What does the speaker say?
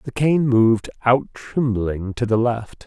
The cane moved out trembling to the left.